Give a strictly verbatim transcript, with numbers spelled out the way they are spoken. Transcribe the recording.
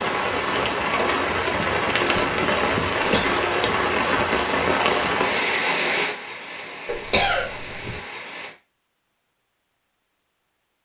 (no speech)